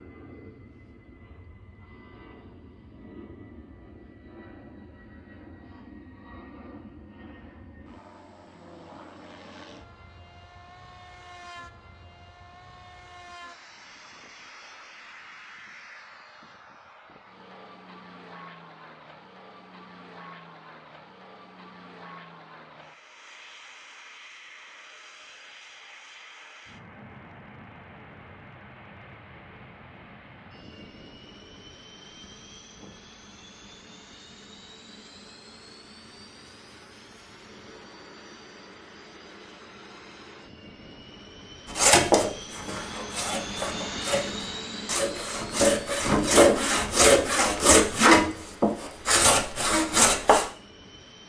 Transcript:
(no speech)